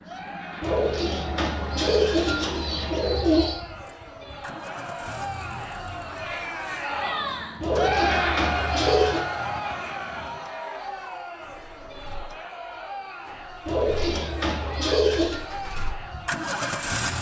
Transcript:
(no speech)